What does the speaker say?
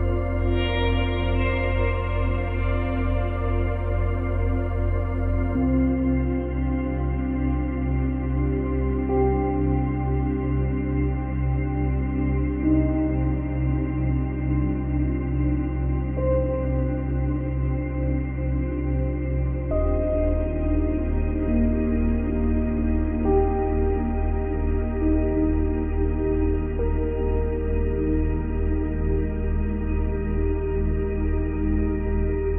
(no speech)